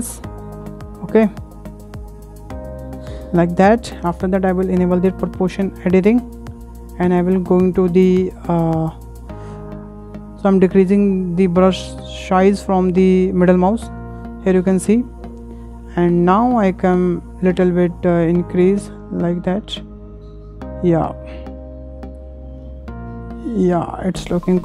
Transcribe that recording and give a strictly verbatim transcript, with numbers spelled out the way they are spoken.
okay, like that. After that I will enable the proportion editing, and I will go into the uh, so I'm decreasing the brush size from the middle mouse, here you can see, and now I can little bit uh, increase like that. Yeah, yeah, it's looking